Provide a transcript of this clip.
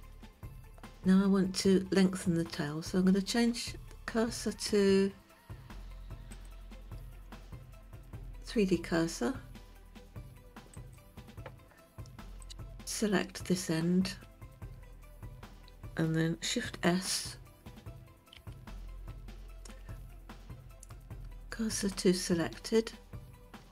Now I want to lengthen the tail, so I'm going to change the cursor to 3D cursor, select this end and then Shift S, cursor to selected,